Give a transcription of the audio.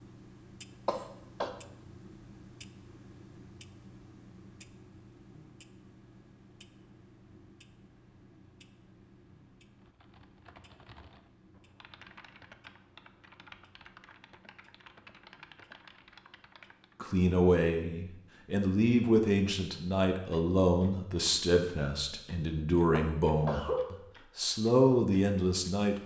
Clean away, and leave with ancient night alone the steadfast and enduring bone. Slow the endless night